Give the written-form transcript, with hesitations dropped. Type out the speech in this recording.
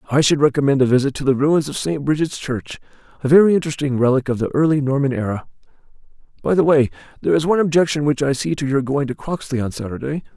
I should recommend a visit to the ruins of St. Bridget's Church, a very interesting relic of the early Norman era. By the way, there is one objection which I see to your going to Croxley on Saturday.